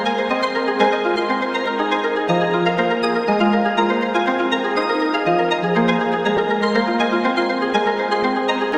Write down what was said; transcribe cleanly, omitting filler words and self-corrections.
(no speech)